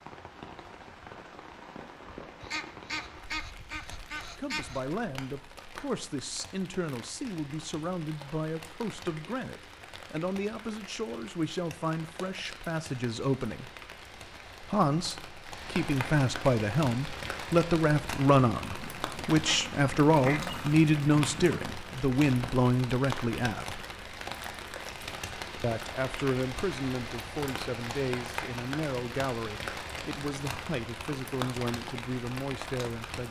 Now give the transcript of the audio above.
Compass by land, of course this internal sea will be surrounded by a coast of granite, and on the opposite shores we shall find fresh passages opening. Hans, keeping fast by the helm, let the raft run on, which, after all, needed no steering, the wind blowing directly aft. That after an imprisonment of 47 days in a narrow gallery, it was the height of physical enjoyment to breathe a moist air and